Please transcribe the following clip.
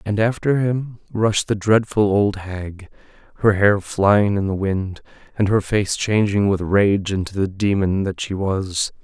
And after him rushed the dreadful old hag, her hair flying in the wind, and her face changing with rage into the demon that she was.